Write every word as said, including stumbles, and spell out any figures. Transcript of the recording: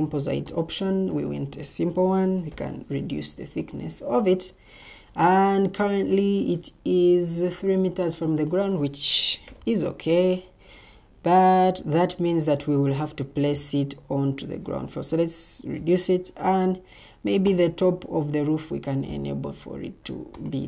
composite option. We went a simple one. We can reduce the thickness of it, and currently it is three meters from the ground, which is okay, but that means that we will have to place it onto the ground floor. So let's reduce it, and maybe the top of the roof we can enable for it to be